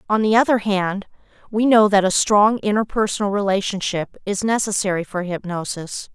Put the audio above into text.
On the other hand, we know that a strong interpersonal relationship is necessary for hypnosis.